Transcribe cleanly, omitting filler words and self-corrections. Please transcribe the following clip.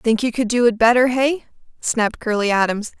Think you could do it better, hey? Snapped Curly Adams.